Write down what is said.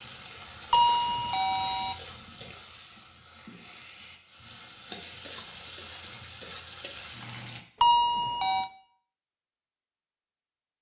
(no speech)